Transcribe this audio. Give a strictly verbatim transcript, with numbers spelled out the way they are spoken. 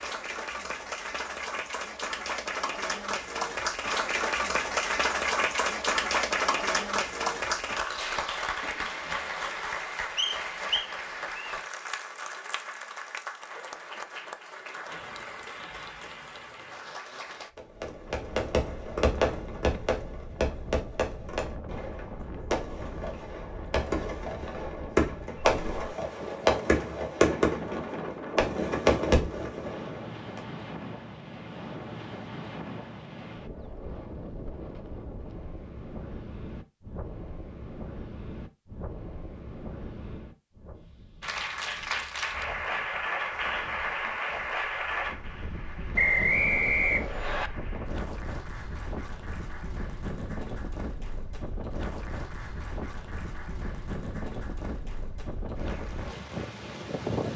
(no speech)